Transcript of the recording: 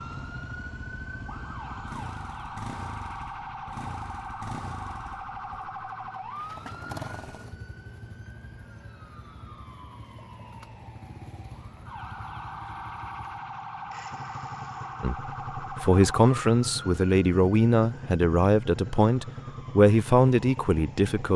For his conference with the Lady Rowena had arrived at a point where he found it equally difficult